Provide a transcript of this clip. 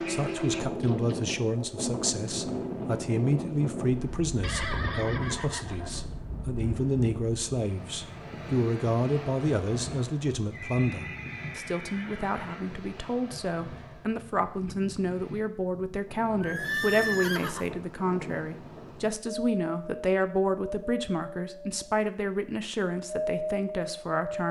Such was Captain Blood's assurance of success that he immediately freed the prisoners held as hostages, and even the Negro slaves, who were regarded by the others as legitimate plunder. Stilton, without having to be told so, and the Froplinsons know that we are bored with their calendar, whatever we may say to the contrary, just as we know that they are bored with the bridge markers, in spite of their written assurance that they thanked us for our charm.